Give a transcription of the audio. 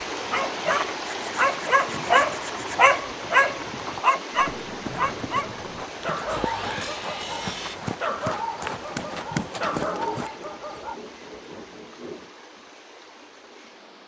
(no speech)